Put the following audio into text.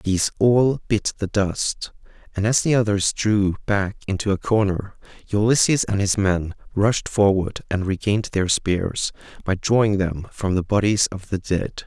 These all bit the dust, and as the others drew back into a corner, Ulysses and his men rushed forward and regained their spears by drawing them from the bodies of the dead.